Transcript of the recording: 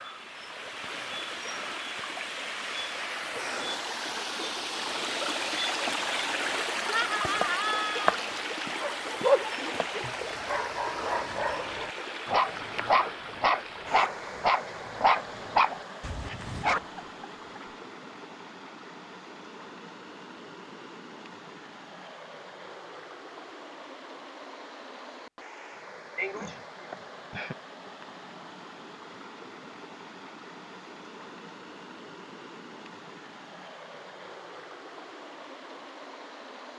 English?